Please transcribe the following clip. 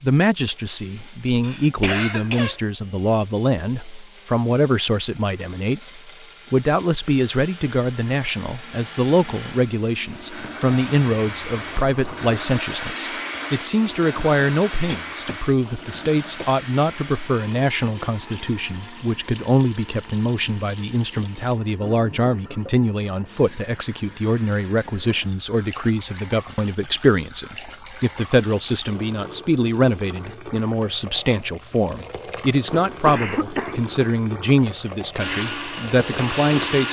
The magistracy, being equally the ministers of the law of the land, from whatever source it might emanate, would doubtless be as ready to guard the national as the local regulations from the inroads of private licentiousness. It seems to require no pains to prove that the states ought not to prefer a national constitution which could only be kept in motion by the instrumentality of a large army continually on foot to execute the ordinary requisitions or decrees of the government of experiencing, if the federal system be not speedily renovated in a more substantial form. It is not probable, considering the genius of this country, that the complying states